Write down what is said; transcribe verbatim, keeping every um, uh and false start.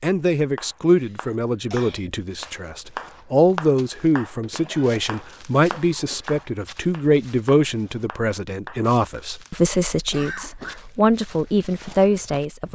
and they have excluded from eligibility to this trust all those who, from situation, might be suspected of too great devotion to the president in office. Vicissitudes, wonderful even for those days of